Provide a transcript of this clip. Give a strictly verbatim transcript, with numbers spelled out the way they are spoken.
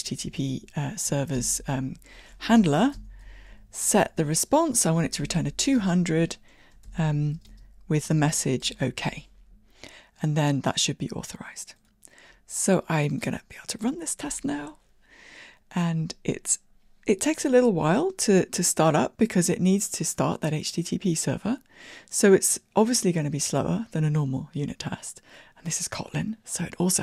H T T P uh, server's um, handler, set the response. I want it to return a two hundred um, with the message OK. And then that should be authorized. So I'm going to be able to run this test now. And it's it takes a little while to, to start up because it needs to start that H T T P server. So it's obviously going to be slower than a normal unit test. And this is Kotlin, so it also